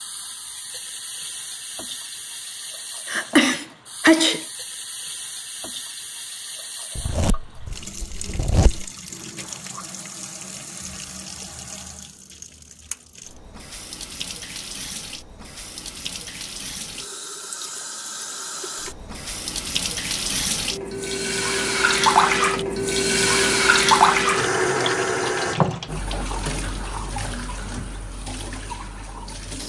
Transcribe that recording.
(no speech)